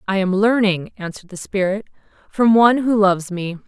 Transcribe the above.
"I am learning," answered the spirit, "from one who loves me.